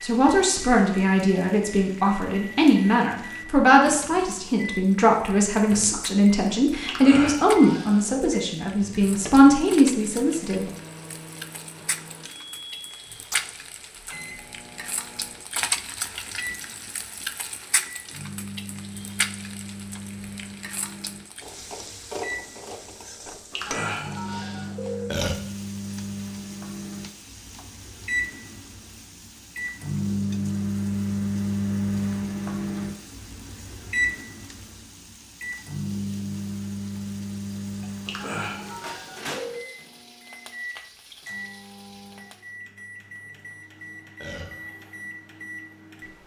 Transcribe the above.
Sir Walter spurned the idea of its being offered in any manner, forbade the slightest hint being dropped of his having such an intention, and it was only on the supposition of his being spontaneously solicited.